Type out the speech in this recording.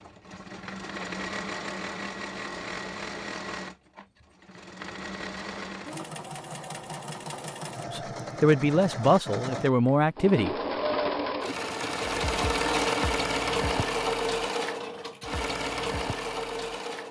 There would be less bustle if there were more activity.